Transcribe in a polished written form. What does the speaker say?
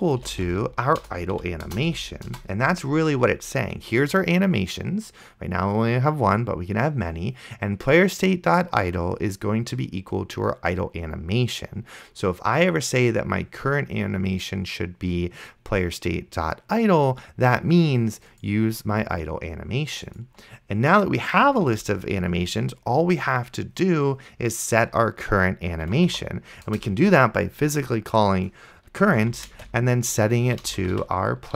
equal to our idle animation. And that's really what it's saying. Here's our animations. Right now we only have one, but we can have many. And player state.idle is going to be equal to our idle animation. So if I ever say that my current animation should be player state.idle, that means use my idle animation. And now that we have a list of animations, all we have to do is set our current animation. And we can do that by physically calling current and then setting it to our